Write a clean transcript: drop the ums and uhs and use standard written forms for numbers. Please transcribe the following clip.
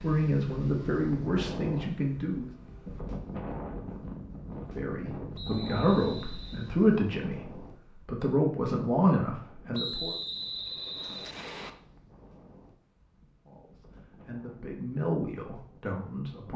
Suffering is one of the very worst things you can do. Very. So he got a rope and threw it to Jimmy, but the rope wasn't long enough, and the big mill wheel, Dones,